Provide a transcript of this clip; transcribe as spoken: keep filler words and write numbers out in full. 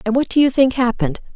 And what do you think happened?